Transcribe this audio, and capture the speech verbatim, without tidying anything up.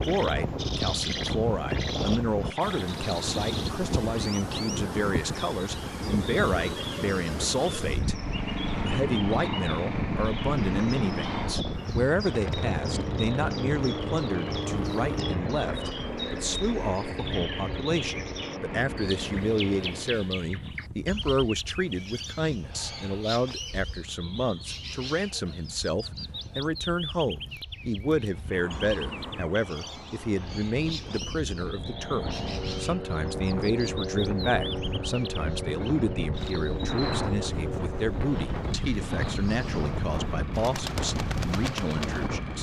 Chlorite, calcium chloride, a mineral harder than calcite, crystallizing in cubes of various colors, and barite, barium sulfate, a heavy white mineral, are abundant in many veins. Wherever they passed, they not merely plundered to right and left, but slew off the whole population. But after this humiliating ceremony, the emperor was treated with kindness and allowed, after some months, to ransom himself and return home. He would have fared better, however, if he had remained the prisoner of the Turk. Sometimes the invaders were driven back, sometimes they eluded the imperial troops and escaped with their booty. Heat effects are naturally caused by osmosis and regional intrusions.